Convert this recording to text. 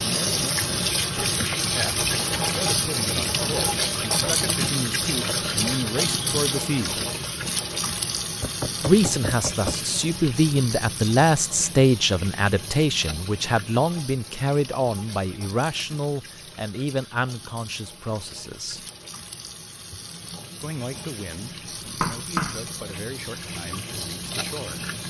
Reason has thus supervened at the last stage of an adaptation which had long been carried on by irrational and even unconscious processes. Going like the wind, he's took but a very short time to reach the shore.